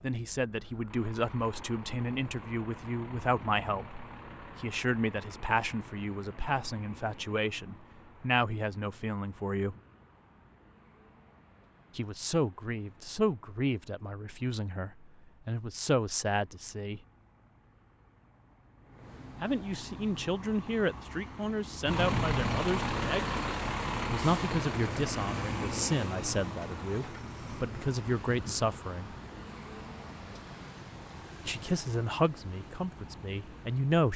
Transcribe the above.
Then he said that he would do his utmost to obtain an interview with you without my help. He assured me that his passion for you was a passing infatuation. Now he has no feeling for you. He was so grieved at my refusing her, and it was so sad to see. Haven't you seen children here at the street corners sent out by their mothers to beg? It was not because of your dishonor and your sin I said that of you, but because of your great suffering. She kisses and hugs me, comforts me, and you know